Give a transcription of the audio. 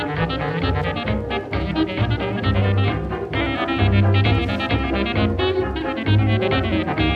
(no speech)